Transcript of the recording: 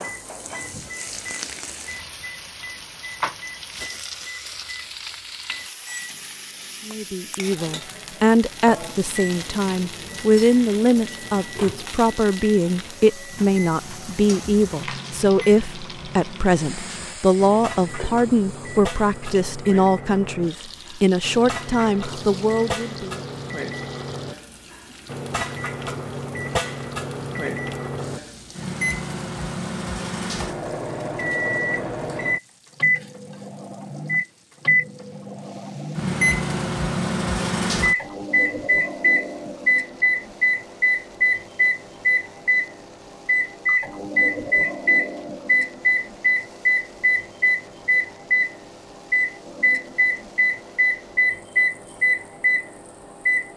May be evil, and at the same time, within the limits of its proper being, it may not be evil. So if, at present, the law of pardon were practiced in all countries, in a short time the world would be...